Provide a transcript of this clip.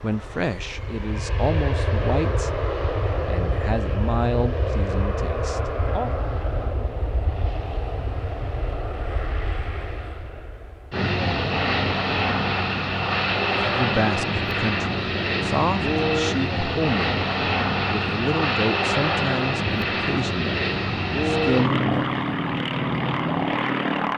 When fresh, it is almost white and has a mild, pleasing taste. Basque country, soft, sheep homemade, with a little goat sometimes and occasionally, skin